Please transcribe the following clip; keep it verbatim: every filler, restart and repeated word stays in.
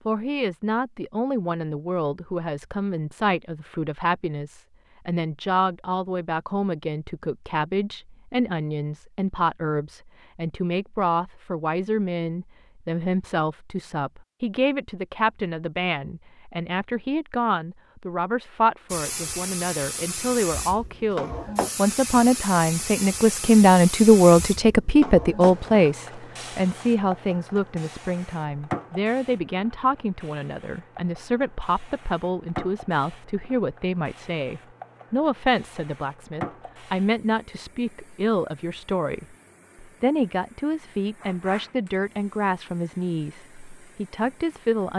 For he is not the only one in the world who has come in sight of the fruit of happiness, and then jogged all the way back home again to cook cabbage and onions and pot herbs, and to make broth for wiser men than himself to sup. He gave it to the captain of the band, and after he had gone, the robbers fought for it with one another until they were all killed. Once upon a time, Saint Nicholas came down into the world to take a peep at the old place and see how things looked in the springtime. There they began talking to one another, and the servant popped the pebble into his mouth to hear what they might say. "No offense," said the blacksmith. "I meant not to speak ill of your story." Then he got to his feet and brushed the dirt and grass from his knees. He tucked his fiddle